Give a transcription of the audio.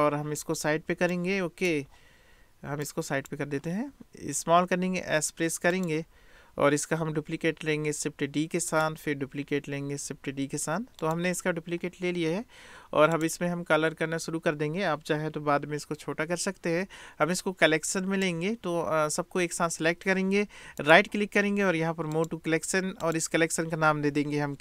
और हम इसको साइड पे करेंगे। ओके, हम इसको साइड पे कर देते हैं, स्मॉल करेंगे, एस प्रेस करेंगे और इसका हम डुप्लीकेट लेंगे शिफ्ट डी के साथ, फिर डुप्लीकेट लेंगे शिफ्ट डी के साथ। तो हमने इसका डुप्लीकेट ले लिया है और अब इसमें हम कलर करना शुरू कर देंगे। आप चाहे तो बाद में इसको छोटा कर सकते हैं। हम इसको कलेक्शन में लेंगे, तो सबको एक साथ सेलेक्ट करेंगे, राइट क्लिक करेंगे और यहाँ पर मूव टू कलेक्शन और इस कलेक्शन का नाम दे देंगे हम